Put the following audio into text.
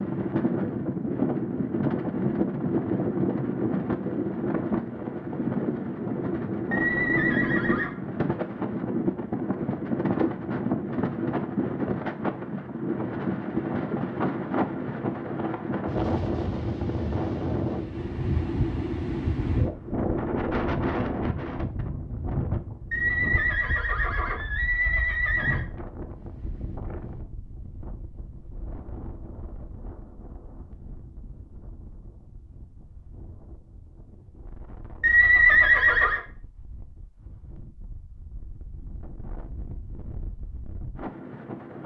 (no speech)